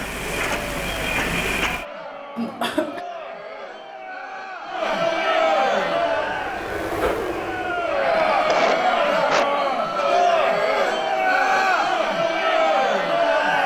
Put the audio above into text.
(no speech)